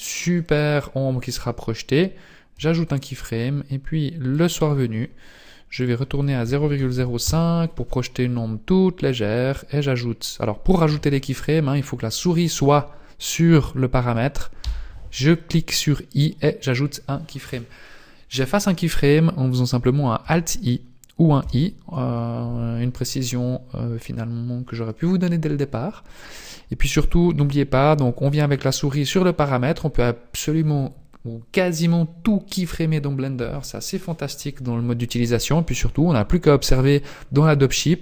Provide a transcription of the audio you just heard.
super ombre qui sera projetée. J'ajoute un keyframe et puis le soir venu, je vais retourner à 0,05 pour projeter une ombre toute légère et j'ajoute. Alors pour rajouter les keyframes, il faut que la souris soit sur le paramètre. Je clique sur I et j'ajoute un keyframe. J'efface un keyframe en faisant simplement un Alt-I ou un I, une précision finalement que j'aurais pu vous donner dès le départ. Et puis surtout, n'oubliez pas, donc on vient avec la souris sur le paramètre, on peut absolument ou quasiment tout keyframer dans Blender, c'est assez fantastique dans le mode d'utilisation. Et puis surtout, on n'a plus qu'à observer dans la Dopeship